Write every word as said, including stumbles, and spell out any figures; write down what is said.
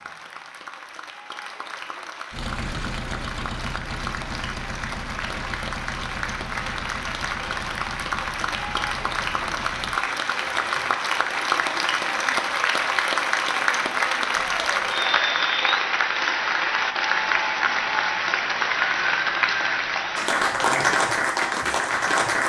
(no speech)